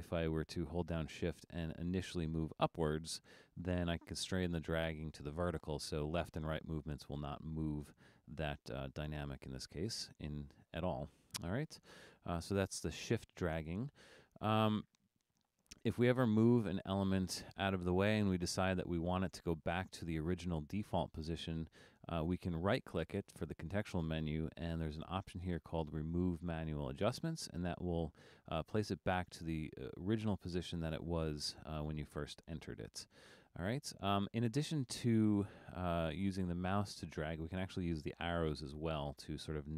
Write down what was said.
If I were to hold down shift and initially move upwards, then I constrain the dragging to the vertical, so left and right movements will not move that dynamic in this case at all. All right, so that's the shift dragging. If we ever move an element out of the way and we decide that we want it to go back to the original default position, we can right-click it for the contextual menu, and there's an option here called Remove Manual Adjustments, and that will place it back to the original position that it was when you first entered it. All right. In addition to using the mouse to drag, we can actually use the arrows as well to sort of